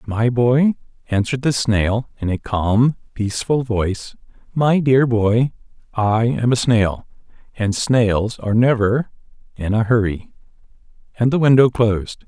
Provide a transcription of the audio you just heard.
"My boy," answered the snail in a calm, peaceful voice, "my dear boy, I am a snail, and snails are never in a hurry." And the window closed.